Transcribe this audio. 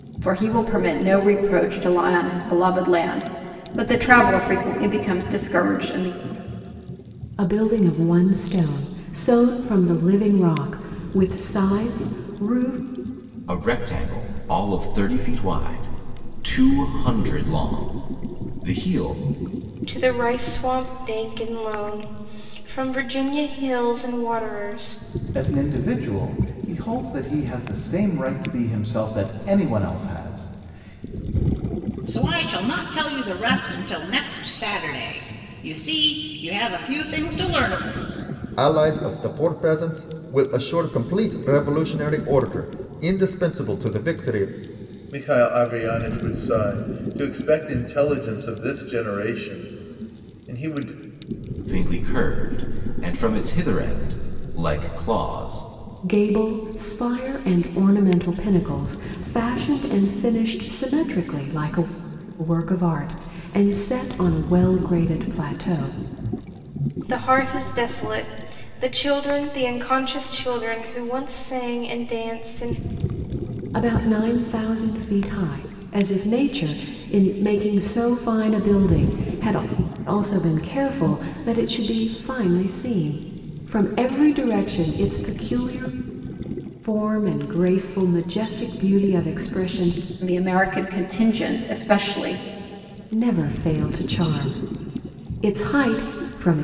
For he will permit no reproach to lie on his beloved land, but the traveler frequently becomes discouraged in the... A building of one stone, sewn from the living rock, with sides, roof... A rectangle, all of 30 feet wide, 200 long. The heel... To the rice swamp dank and lone, from Virginia hills and waterers. As an individual, he holds that he has the same right to be himself that anyone else has. So I shall not tell you the rest until next Saturday. You see, you have a few things to learn. Allies of the poor peasants will assure complete revolutionary order, indispensable to the victory. Mikhail Averyanich would sigh, to expect intelligence of this generation, and he would... Faintly curved, and from its hither end, like claws. Gable, spire, and ornamental pinnacles, fashioned and finished symmetrically like a work of art, and set on a well-graded plateau. The hearth is desolate. The children, the unconscious children who once sang and danced and... About 9,000 feet high, as if nature, in making so fine a building, had also been careful that it should be finely seen. From every direction, its peculiar form and graceful, majestic beauty of expression, the American contingent especially, never failed to charm. Its height, from